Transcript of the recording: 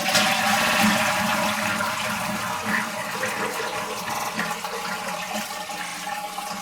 (no speech)